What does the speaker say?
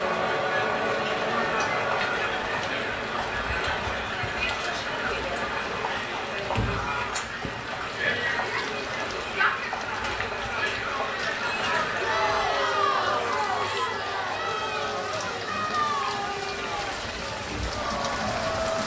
(no speech)